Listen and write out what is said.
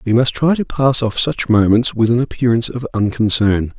We must try to pass off such moments with an appearance of unconcern.